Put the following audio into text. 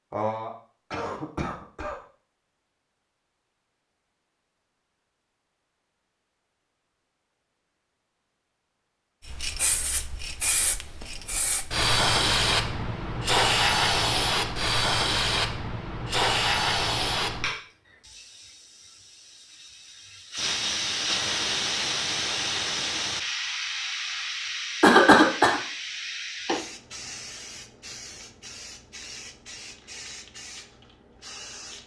(no speech)